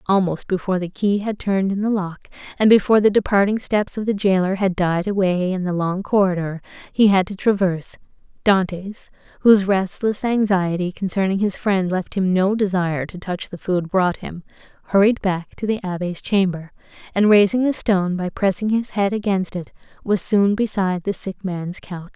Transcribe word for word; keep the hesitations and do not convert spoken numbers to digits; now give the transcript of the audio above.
Almost before the key had turned in the lock, and before the departing steps of the jailer had died away in the long corridor he had to traverse, Dante's, whose restless anxiety concerning his friend left him no desire to touch the food brought him, hurried back to the Abbe's chamber, and raising the stone by pressing his head against it, was soon beside the sick man's couch.